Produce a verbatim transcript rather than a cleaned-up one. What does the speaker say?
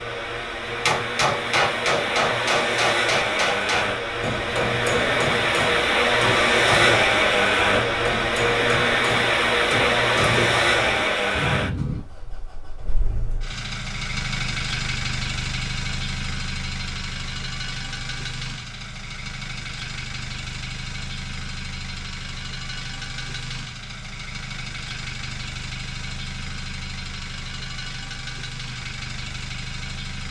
(no speech)